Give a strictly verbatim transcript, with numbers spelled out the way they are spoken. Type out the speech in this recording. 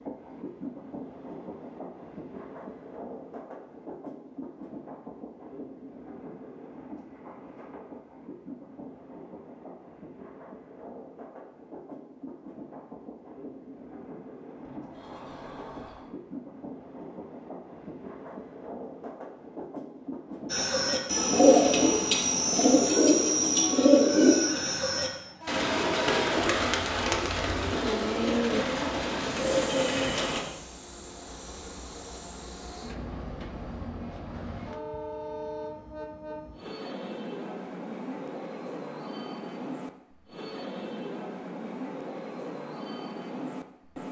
(no speech)